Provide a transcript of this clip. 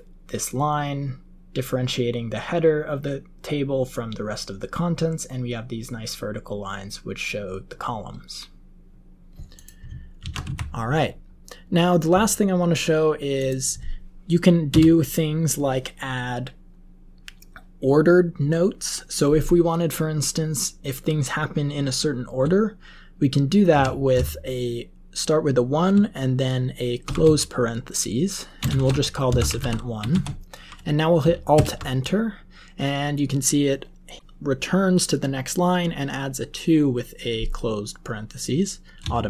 this line differentiating the header of the table from the rest of the contents, and we have these nice vertical lines which show the columns. All right, now the last thing I want to show is you can do things like add ordered notes. So if we wanted, for instance, if things happen in a certain order, we can do that with start with a 1 and then a close parentheses, and we'll just call this event 1. And now we'll hit Alt-Enter, and you can see it returns to the next line and adds a 2 with a closed parentheses automatically.